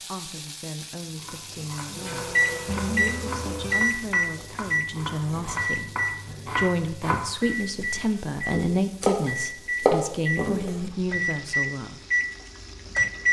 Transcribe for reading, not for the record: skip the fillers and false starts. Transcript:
Arthur was then only 15 years old, and moved with such unparalleled courage and generosity, joined with that sweetness of temper and innate goodness, as gained for him universal love.